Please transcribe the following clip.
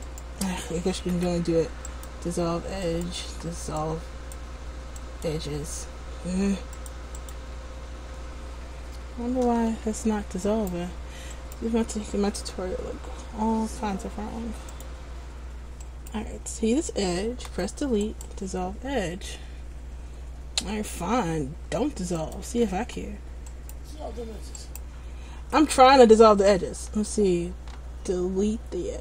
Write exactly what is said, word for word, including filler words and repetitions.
I guess we can go and do it. Dissolve edge, dissolve edges. Mm. I wonder why that's not dissolving. This is my, my tutorial, like all kinds of wrong. Alright, see this edge, press delete, dissolve edge. Alright, fine, don't dissolve, see if I care. Dissolve the edges. I'm trying to dissolve the edges. Let's see, delete the